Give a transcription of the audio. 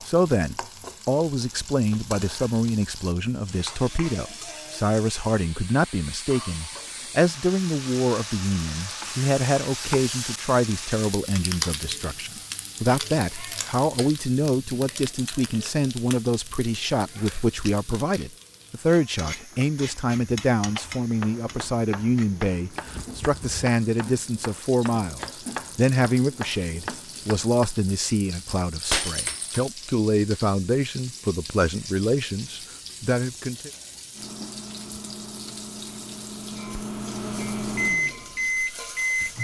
So then, all was explained by the submarine explosion of this torpedo. Cyrus Harding could not be mistaken, as during the War of the Union, he had had occasion to try these terrible engines of destruction. Without that, how are we to know to what distance we can send one of those pretty shots with which we are provided? The third shot, aimed this time at the downs forming the upper side of Union Bay, struck the sand at a distance of 4 miles, then having ricocheted, was lost in the sea in a cloud of spray. Helped to lay the foundation for the pleasant relations that have continued.